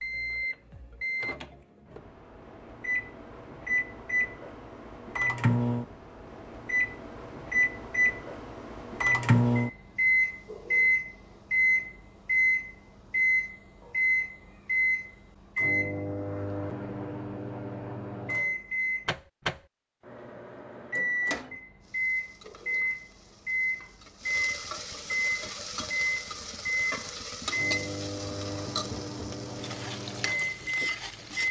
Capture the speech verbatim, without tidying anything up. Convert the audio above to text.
(no speech)